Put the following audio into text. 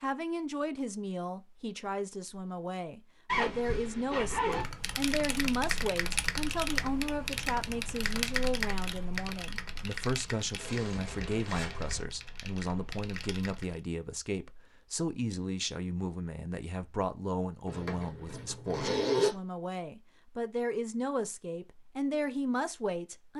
Having enjoyed his meal, he tries to swim away, but there is no escape, and there he must wait until the owner of the trap makes his usual round in the morning. In the first gush of feeling, I forgave my oppressors, and was on the point of giving up the idea of escape. So easily shall you move a man that you have brought low and overwhelmed with misfortune. Swim away, but there is no escape, and there he must wait